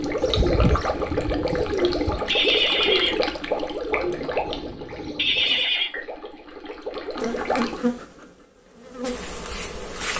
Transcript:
(no speech)